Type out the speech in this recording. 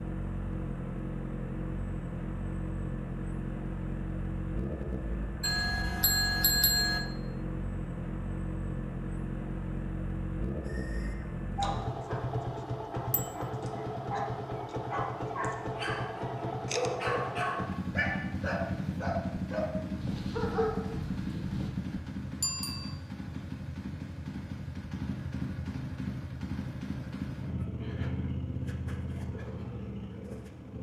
(no speech)